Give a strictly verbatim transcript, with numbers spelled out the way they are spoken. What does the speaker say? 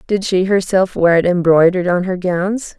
Did she herself wear it embroidered on her gowns?